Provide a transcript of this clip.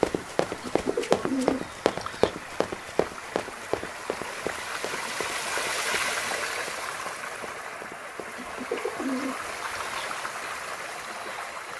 (no speech)